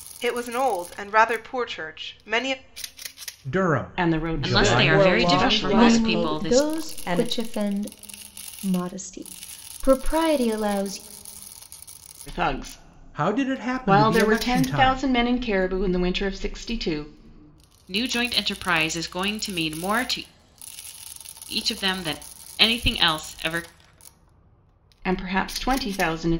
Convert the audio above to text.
It was an old and rather poor church. Many Durham. And the road. Unless they are very different from most people. Those which offend modesty. Propriety allows thugs. How did it happen? Well, there were 10,000 men in Caribou in the winter of '62. New joint enterprise is going to mean more to each of them than anything else ever. And perhaps 20,000.